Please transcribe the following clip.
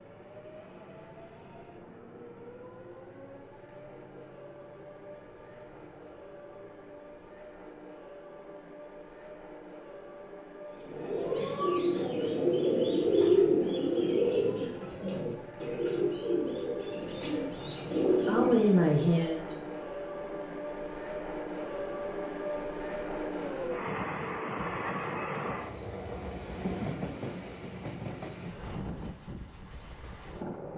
I'll lay my hand